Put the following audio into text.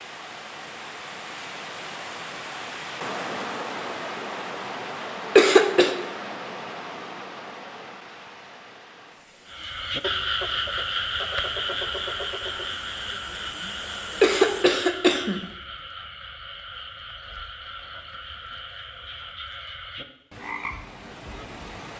(no speech)